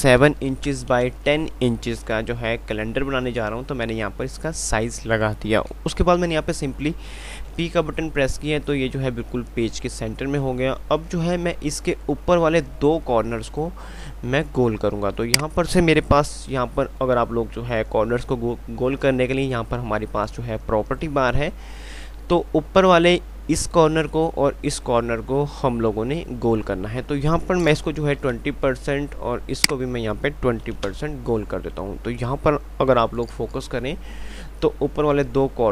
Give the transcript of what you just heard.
7 inches bye 10 inches का जो है कैलेंडर बनाने जा रहा हूँ, तो मैंने यहाँ पर इसका साइज़ लगा दिया। उसके बाद मैंने यहाँ पे सिंपली P का बटन प्रेस किया है, तो ये जो है बिल्कुल पेज के सेंटर में हो गया। अब जो है मैं इसके ऊपर वाले 2 कॉर्नर्स को मैं गोल करूँगा। तो यहाँ पर से मेरे पास यहाँ पर अगर आप लोग जो है कॉर्नर्स को गोल करने के लिए यहाँ पर हमारे पास जो है प्रॉपर्टी बार है, तो ऊपर वाले इस कॉर्नर को और इस कॉर्नर को हम लोगों ने गोल करना है। तो यहाँ पर मैं इसको जो है 20% और इसको भी मैं यहाँ पे 20% गोल कर देता हूँ। तो यहाँ पर अगर आप लोग फोकस करें तो ऊपर वाले 2